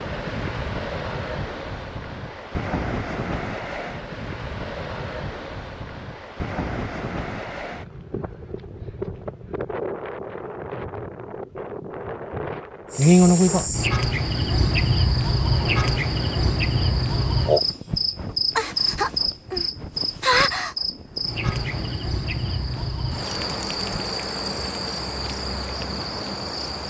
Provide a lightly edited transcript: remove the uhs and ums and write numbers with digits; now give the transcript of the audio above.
Nangingon ako po.